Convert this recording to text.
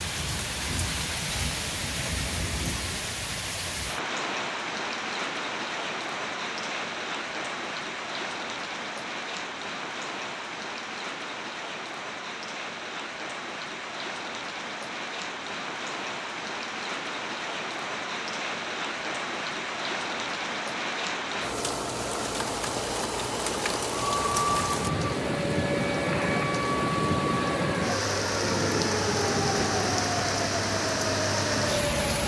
(no speech)